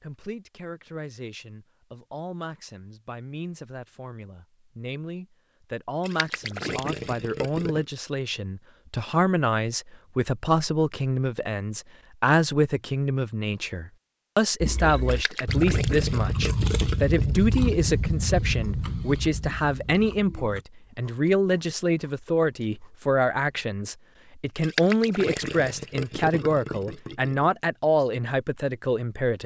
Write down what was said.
complete characterization of all maxims by means of that formula, namely, that all maxims ought by their own legislation to harmonize with a possible kingdom of ends as with a kingdom of nature. Thus established at least this much, that if duty is a conception which is to have any import and real legislative authority for our actions, it can only be expressed in categorical and not at all in hypothetical imperatives.